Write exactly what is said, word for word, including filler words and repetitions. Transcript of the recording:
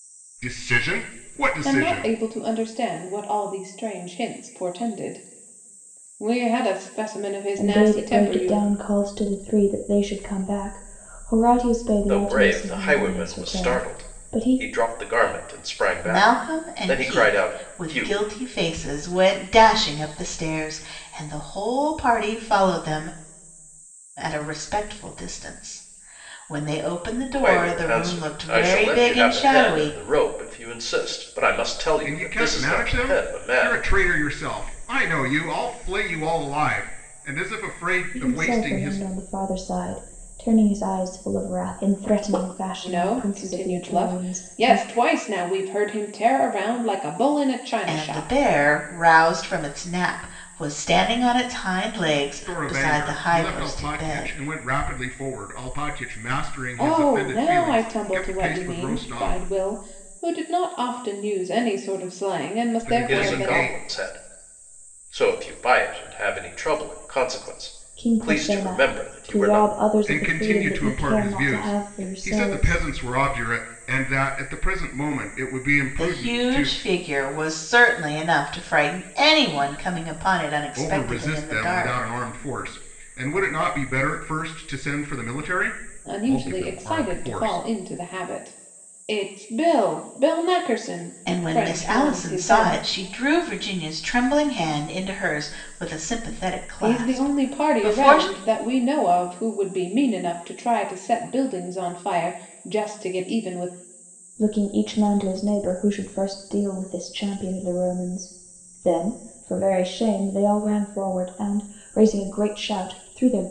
Decision? What decision? I'm not able to understand what all these strange hints portended. We had a specimen of his and nasty temper. And down calls to the three that they should come back. Horatius bade Though brave, the highwayman was startled. But he... he dropped the garment and sprang back. Malcolm and then he Keith, cried out, with you. guilty faces, went dashing up the stairs, and the whole party followed them at a respectful distance. When they opened the door, Wait, the room looked very big and shadowy. The rope, if you insist, but I must tell you, you that this is not the head of a man. You're a traitor yourself. I know you. I'll flay you all alive. And as if afraid he of wasting his... on the farther side, turning his eyes full of wrath in threatening fashion. No, continued Fluff. Yes, twice now we've heard him tear around like a bull in a china and shop. And the bear, roused from its nap, was standing on its hind legs beside the high-posted bed. And went rapidly forward, Alpatych mastering his oh, offended feelings. Oh, now I tumble to what you mean, cried Will, who did not often use any sort of slang, and must therefore have been... It is a goblin's head. So if you buy it and have any trouble in consequence, King please to remember that you were not... Others and continued to impart his views. He said the peasants were obdurate, and that at the present moment it would be imprudent to... The huge figure was certainly enough to frighten anyone coming upon it unexpectedly in the dark. Without an armed force. And would it not be better at first to send for the military? Unusually excited to fall into the habit. It's Bill, Bill Nackerson. And when Miss Allison saw it, she drew Virginia's trembling hand into hers with a sympathetic clasp. He's the only party around she... that we know of who would be mean enough to try to set buildings on fire just to get even with... Looking each man to his neighbor who should first deal with this champion of the Romans. Then, for very shame, they all ran forward, and, raising a great shout, threw their